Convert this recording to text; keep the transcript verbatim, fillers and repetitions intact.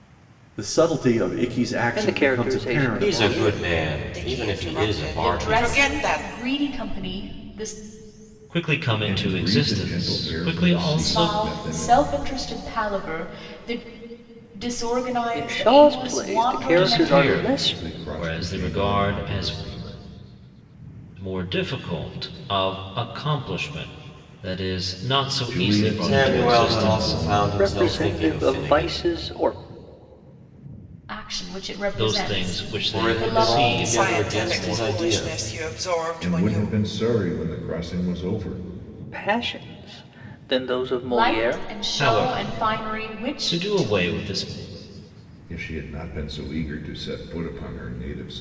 The subtlety of Ikki's action becomes apparent. He's a good man, even if he is a martyr. Forget that greedy company. This quickly come into existence. Quickly also self-interested palaver. The disorganized. In Shaw's plays, the characters are less, whereas they regard as more difficult of accomplishment. That is not so easily brought into existence. Representative of vices or action which it represents. Those things which they perceive scientific foolishness you absorbed and when would you have been sorry when the crossing was over. Passions than those of Moliere. Light and show However, and finery which to do away with this. If she had not been so eager to set foot upon her native